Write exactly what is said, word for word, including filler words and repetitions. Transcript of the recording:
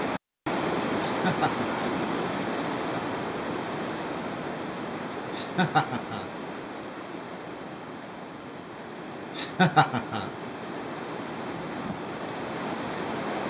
(no speech)